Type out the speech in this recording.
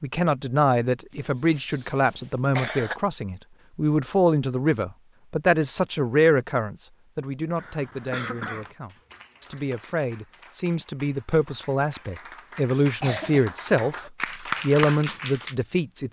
We cannot deny that if a bridge should collapse at the moment we are crossing it, we would fall into the river, but that is such a rare occurrence that we do not take the danger into account. To be afraid seems to be the purposeful aspect, evolution of fear itself, the element that defeats its